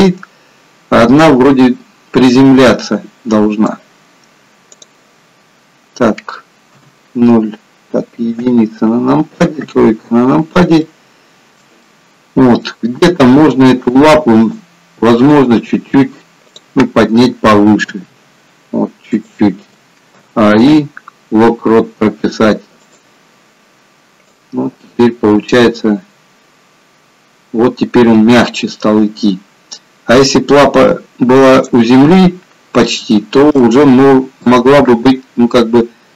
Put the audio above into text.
стоит, а одна вроде приземляться должна. Так, 0. Так, единица на нампаде, тройка на нампаде. Вот, где-то можно эту лапу, возможно, чуть-чуть поднять повыше. Вот, чуть-чуть. И локрот прописать. Вот теперь получается, вот теперь он мягче стал идти. А если бы лапа была у земли почти, то уже могла бы быть, как бы